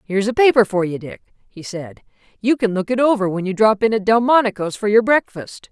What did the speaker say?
"Here's a paper for you, Dick," he said. "You can look it over when you drop in at Delmonico's for your breakfast."